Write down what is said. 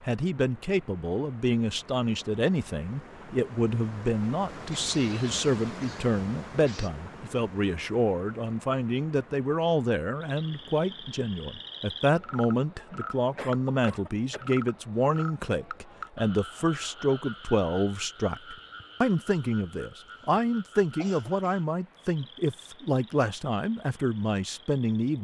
Had he been capable of being astonished at anything, it would have been not to see his servant return at bedtime. He felt reassured on finding that they were all there and quite genuine. At that moment, the clock on the mantelpiece gave its warning click, and the first stroke of 12 struck. I'm thinking of this. I'm thinking of what I might think if, like last time, after my spending the evening